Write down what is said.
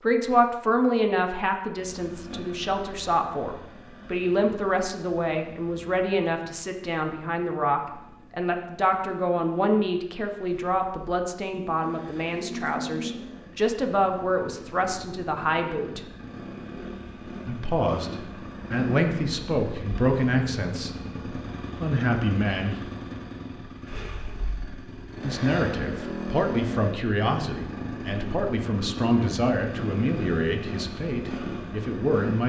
Briggs walked firmly enough half the distance to the shelter sought for, but he limped the rest of the way and was ready enough to sit down behind the rock and let the doctor go on one knee to carefully draw up the blood-stained bottom of the man's trousers just above where it was thrust into the high boot. I paused, and at length he spoke in broken accents. Unhappy man. This narrative, partly from curiosity, and partly from a strong desire to ameliorate his fate, if it were in my